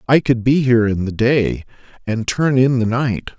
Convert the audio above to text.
I could be here in the day and turn in the night.